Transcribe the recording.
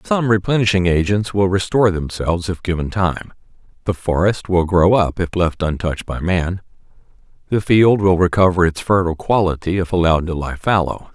Some replenishing agents will restore themselves if given time. The forest will grow up if left untouched by man. The field will recover its fertile quality if allowed to lie fallow.